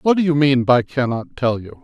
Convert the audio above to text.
What do you mean by cannot tell you?